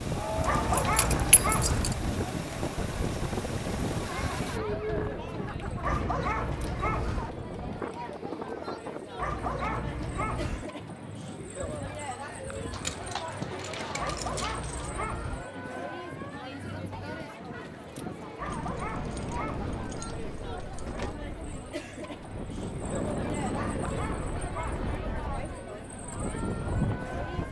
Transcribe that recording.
(no speech)